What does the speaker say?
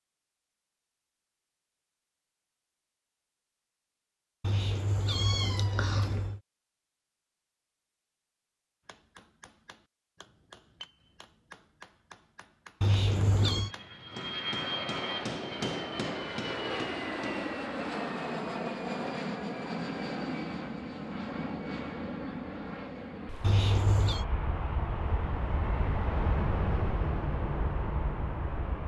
(no speech)